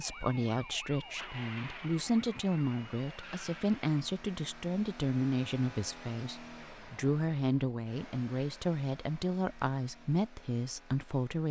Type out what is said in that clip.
On the outstretched hand loosened until Margaret, as if in answer to the stern determination of his face, drew her hand away and raised her head until her eyes met his unfaltering.